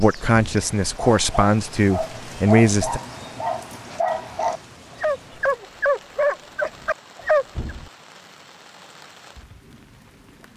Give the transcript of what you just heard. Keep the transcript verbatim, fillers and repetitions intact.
what consciousness corresponds to and raises to.